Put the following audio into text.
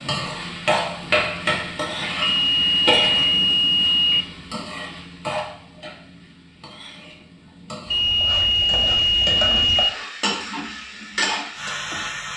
(no speech)